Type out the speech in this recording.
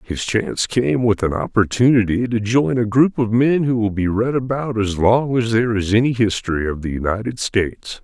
His chance came with an opportunity to join a group of men who will be read about as long as there is any history of the United States.